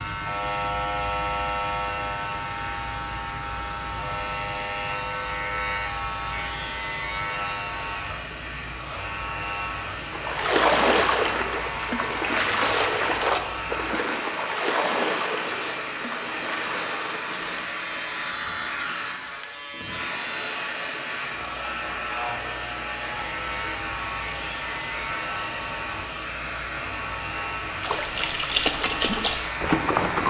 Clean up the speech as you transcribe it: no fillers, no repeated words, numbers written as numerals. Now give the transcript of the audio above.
(no speech)